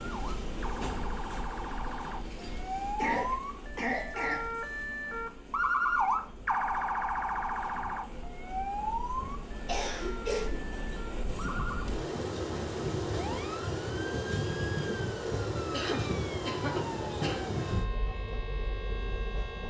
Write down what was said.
(no speech)